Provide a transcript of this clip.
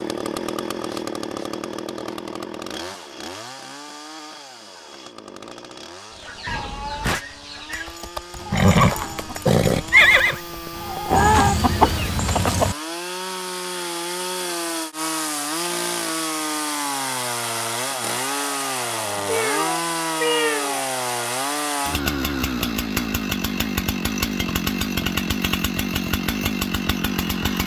(no speech)